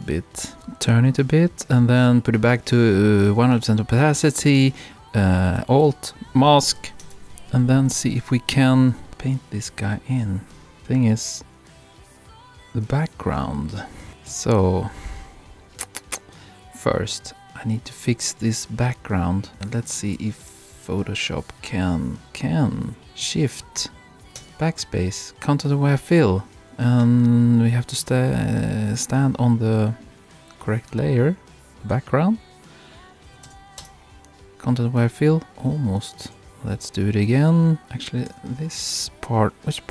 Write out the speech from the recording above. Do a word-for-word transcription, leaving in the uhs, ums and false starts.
bit, turn it a bit, and then put it back to uh, one hundred percent opacity, uh, alt, mask, and then see if we can paint this guy in. Thing is, the background. So, first I need to fix this background, and let's see if Photoshop can, can shift, backspace, content aware fill. And we have to sta stand on the correct layer, background, content aware fill, almost. Let's do it again. Actually, this part, which